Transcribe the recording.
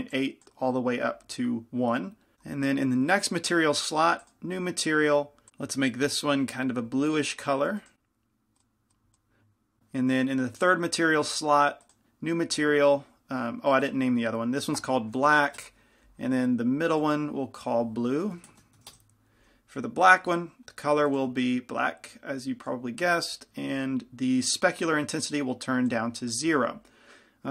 0.8 all the way up to 1. And then in the next material slot, new material, let's make this one kind of a bluish color. And then in the third material slot, new material, I didn't name the other one. This one's called black, and then the middle one we'll call blue. For the black one, the color will be black, as you probably guessed, and the specular intensity will turn down to 0.